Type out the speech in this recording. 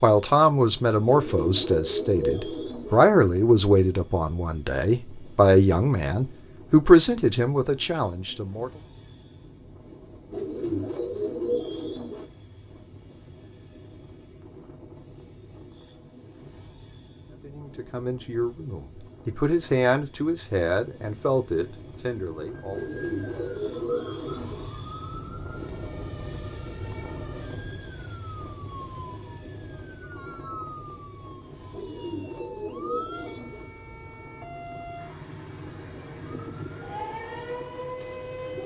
While Tom was metamorphosed, as stated, Brierly was waited upon one day by a young man who presented him with a challenge to mortal. To come into your room. He put his hand to his head and felt it tenderly all over.